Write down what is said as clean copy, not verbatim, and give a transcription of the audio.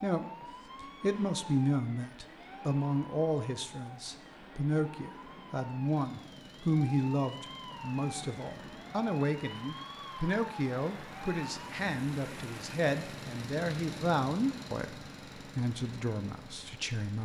Now, it must be known that, among all his friends, Pinocchio had one whom he loved most of all. On awakening, Pinocchio put his hand up to his head, and there he found what? Answered the Dormouse to cheer him up.